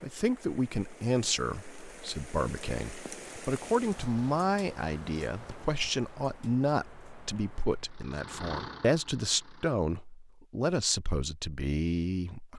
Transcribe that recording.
"I think that we can answer," said Barbicane. "But according to my idea, the question ought not to be put in that form. As to the stone, let us suppose it to be a